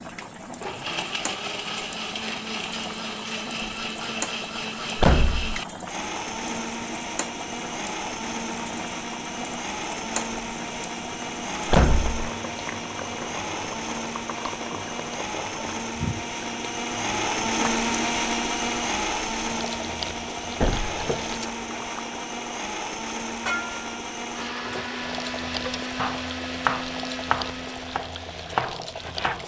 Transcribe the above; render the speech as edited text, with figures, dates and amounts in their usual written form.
(no speech)